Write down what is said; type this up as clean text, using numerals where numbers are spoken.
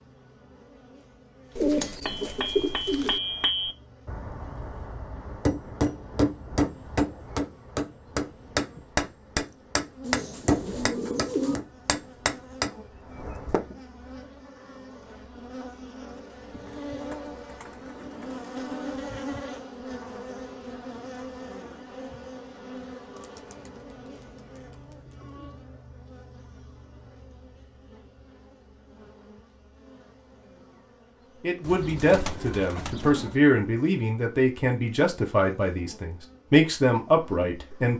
It would be death to them to persevere in believing that they can be justified by these things, makes them upright and